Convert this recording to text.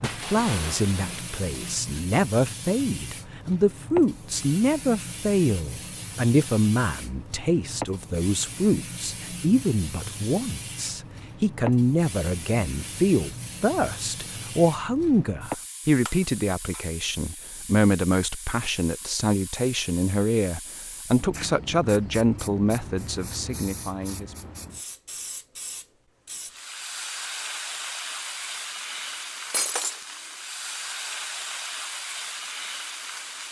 The flowers in that place never fade, and the fruits never fail. And if a man taste of those fruits, even but once, he can never again feel thirst or hunger." He repeated the application, murmured a most passionate salutation in her ear, and took such other gentle methods of signifying his...